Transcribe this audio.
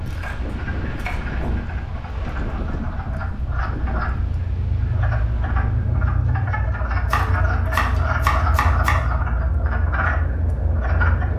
(no speech)